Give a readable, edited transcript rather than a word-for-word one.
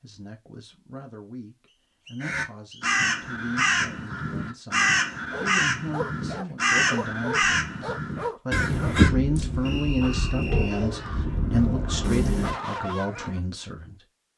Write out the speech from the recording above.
His neck was rather weak, and that causes him to lean slightly to one side, leaving him somewhat broken down. But he held reins firmly in his stuffed hands and looked straight ahead like a well-trained servant.